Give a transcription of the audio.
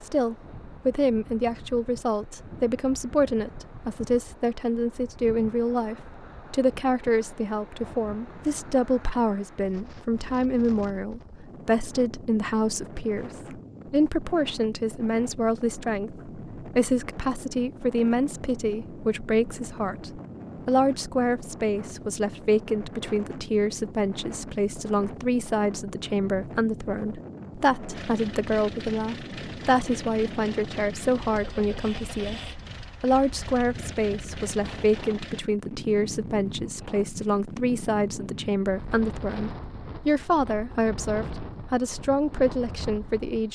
Still, with him in the actual result, they become subordinate, as it is their tendency to do in real life, to the characters they help to form. This double power has been, from time immemorial, vested in the House of Peers. In proportion to his immense worldly strength is his capacity for the immense pity which breaks his heart. A large square of space was left vacant between the tiers of benches placed along 3 sides of the chamber and the throne. That, added the girl with a laugh, that is why you find your chair so hard when you come to see us. A large square of space was left vacant between the tiers of benches placed along 3 sides of the chamber and the throne. Your father, I observed, had a strong predilection for the aged